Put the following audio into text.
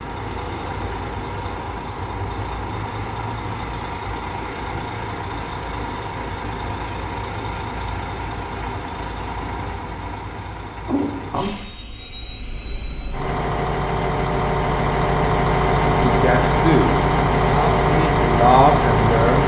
To get food, eat, love, and learn